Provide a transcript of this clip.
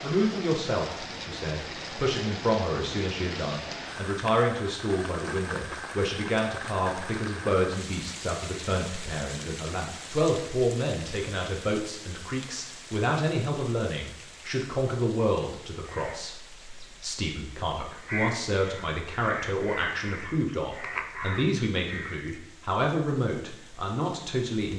"Remove them yourself," she said, pushing them from her as soon as she had done, and retiring to a stool by the window, where she began to carve figures of birds and beasts out of the turnip parings in her lap. 12 poor men taken out of boats and creeks, without any help of learning, should conquer the world to the cross. Stephen Carnock, who are served by the character or action approved of, and these we may conclude, however remote, are not totally